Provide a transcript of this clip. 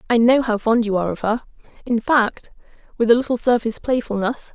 I know how fond you are of her. In fact, with a little surface playfulness,